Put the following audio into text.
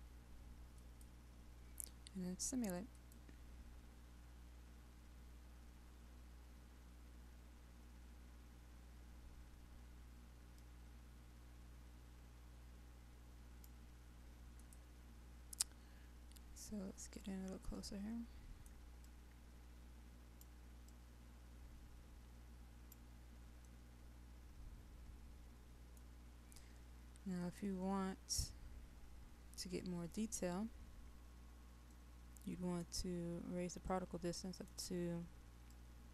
and then simulate. So let's get in a little closer here. Now if you want to get more detail, you'd want to raise the particle distance up to